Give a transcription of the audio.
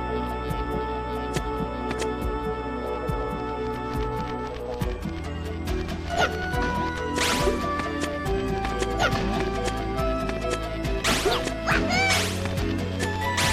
(no speech)